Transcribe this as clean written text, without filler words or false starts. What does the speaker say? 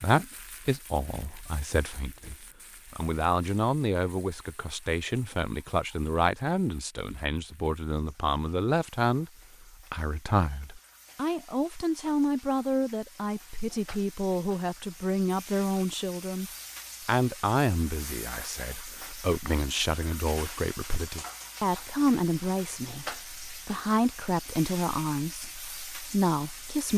"That is all," I said faintly, and with Algernon, the over-whisker crustacean, firmly clutched in the right hand, and Stonehenge supported in the palm of the left hand, I retired. I often tell my brother that I pity people who have to bring up their own children. "And I am busy," I said, opening and shutting a door with great rapidity. "Dad, come and embrace me." The hind crept into her arms. "Now, kiss me